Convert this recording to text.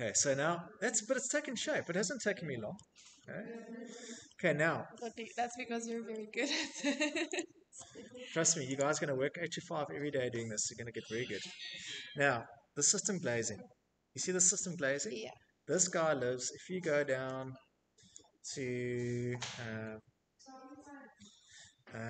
Okay, so now but it's taken shape. It hasn't taken me long. Okay, now. That's because you're very good at it. Trust me, you guys are going to work 8 to 5 every day doing this. You're going to get very good. Now, the system glazing. You see the system glazing? Yeah. This guy lives, if you go down to